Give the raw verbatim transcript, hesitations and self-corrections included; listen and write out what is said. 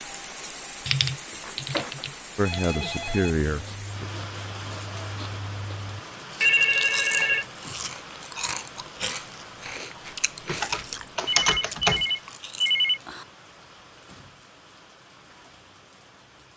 Never had a superior.